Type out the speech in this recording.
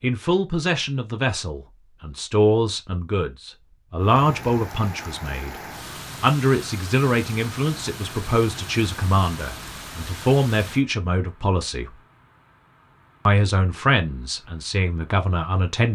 In full possession of the vessel and stores and goods, a large bowl of punch was made. Under its exhilarating influence, it was proposed to choose a commander and to form their future mode of policy. By his own friends, and seeing the governor unattended